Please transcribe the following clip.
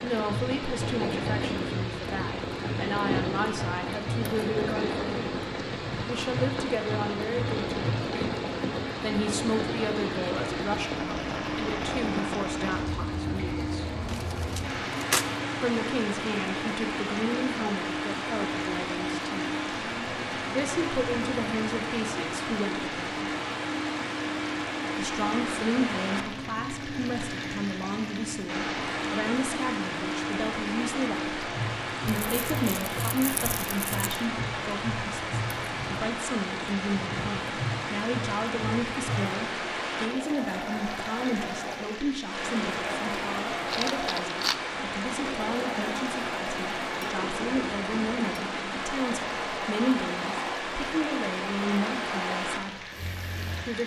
No, Philippe has too much affection for me for that, and I, on my side, have too good a regard for him. We shall live together on very good terms. Then he smote the other bull as it rushed at him, and it too he forced down upon his wheels. From the king's hand he took the gleaming helmet that held the dragon's teeth. This he put into the hands of Theseus, who went with him. The strong, slim hands were clasped and rested upon the long, heavy sword, around the scabbard of which the belt was loosely wrapped, and the plates of mail caught and reflected in flashing, golden pieces, the bright sunlight from gleaming behind. Now he jogged along with the square, gazing about him with calm interest at open shops and doors and tall, enterprising, at the busy throng of merchants and craftsmen, jostling and elbowing one another, the townsfolk, men and women, picking their way along the market corner and saddle. Through the